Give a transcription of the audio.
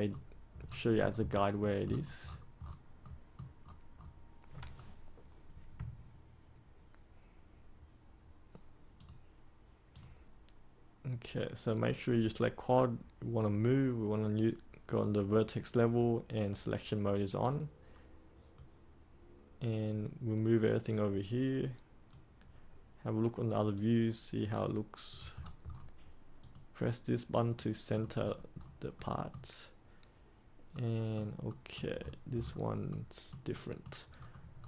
show you as a guide where it is. Okay, so make sure you select quad. We want to move, we want to go on the vertex level, and selection mode is on. And we'll move everything over here. Have a look on the other views, see how it looks. Press this button to center the part. And okay, this one's different.